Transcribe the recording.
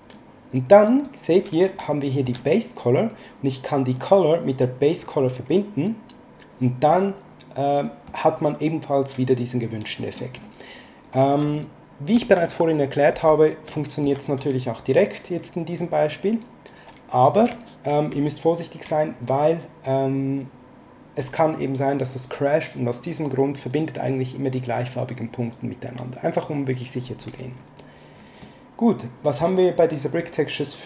Und dann, seht ihr, haben wir hier die Base Color und ich kann die Color mit der Base Color verbinden und dann hat man ebenfalls wieder diesen gewünschten Effekt. Wie ich bereits vorhin erklärt habe, funktioniert es natürlich auch direkt jetzt in diesem Beispiel, aber ihr müsst vorsichtig sein, weil es kann eben sein, dass es crasht und aus diesem Grund verbindet eigentlich immer die gleichfarbigen Punkte miteinander, einfach um wirklich sicher zu gehen. Gut, was haben wir bei dieser Brick Textures